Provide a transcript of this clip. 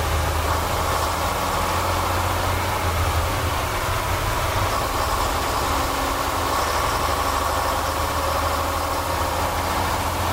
(no speech)